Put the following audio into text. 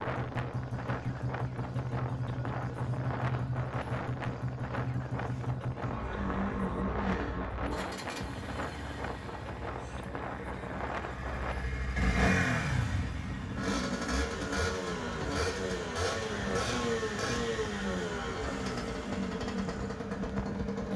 (no speech)